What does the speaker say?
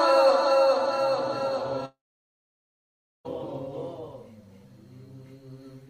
(no speech)